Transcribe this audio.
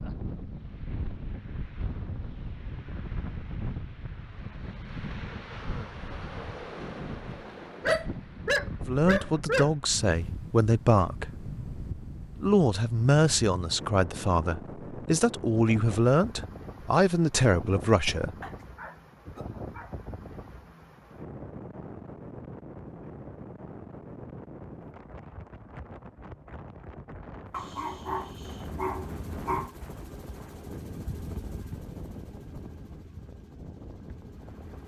I've learned what the dogs say when they bark. Lord have mercy on us, cried the father. Is that all you have learnt? Ivan the Terrible of Russia.